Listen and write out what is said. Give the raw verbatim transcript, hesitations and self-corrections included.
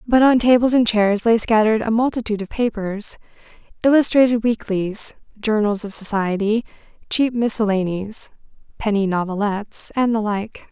but on tables and chairs lay scattered a multitude of papers, illustrated weeklies, journals of society, cheap miscellanies, penny novelettes, and the like.